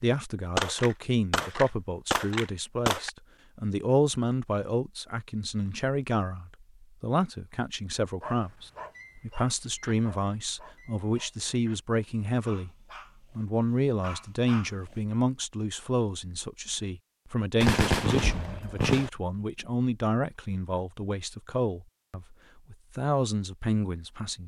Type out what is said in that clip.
The afterguard are so keen that the proper boat's crew were displaced, and the oars manned by Oates, Atkinson and Cherry Garrard, the latter catching several crabs. We passed a stream of ice over which the sea was breaking heavily, and one realised the danger of being amongst loose floes in such a sea. From a dangerous position we have achieved one which only directly involved a waste of coal, with thousands of penguins passing